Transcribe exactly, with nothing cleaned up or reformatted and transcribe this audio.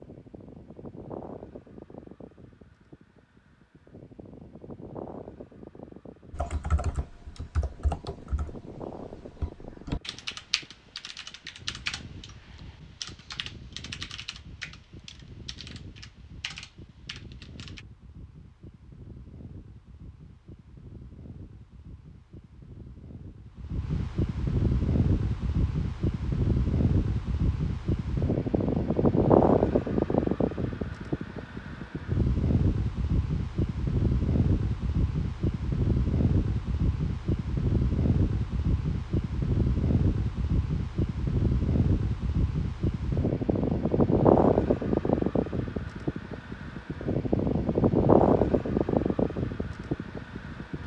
(no speech)